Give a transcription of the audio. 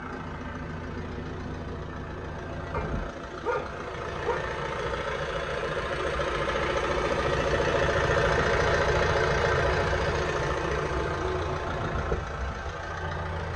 (no speech)